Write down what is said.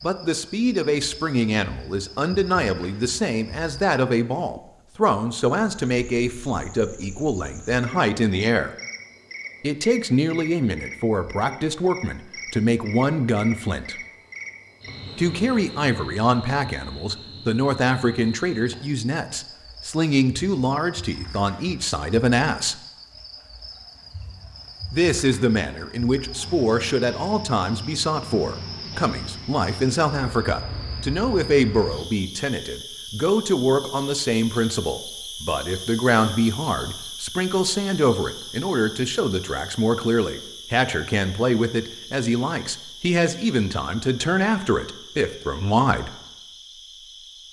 But the speed of a springing animal is undeniably the same as that of a ball, thrown so as to make a flight of equal length and height in the air. It takes nearly a minute for a practiced workman to make one gun flint. To carry ivory on pack animals, the North African traders use nets, slinging 2 large teeth on each side of an ass. This is the manner in which spoor should at all times be sought for. Cummings, Life in South Africa. To know if a burrow be tenanted, go to work on the same principle. But if the ground be hard, sprinkle sand over it in order to show the tracks more clearly. Hatcher can play with it as he likes. He has even time to turn after it if thrown wide.